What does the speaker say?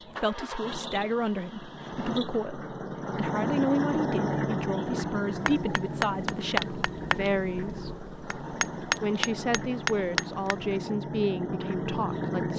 felt his horse stagger under him like a recoil, and hardly knowing what he did, he drove his spurs deep into its sides with a shout, "Fairies." When she said these words all Jason's being became taut like the